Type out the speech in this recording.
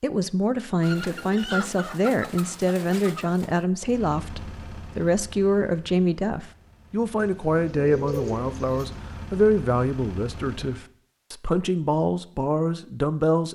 It was mortifying to find myself there instead of under John Adams' hayloft, the rescuer of Jamie Duff. You will find a quiet day among the wildflowers a very valuable restorative. Punching balls, bars, dumbbells,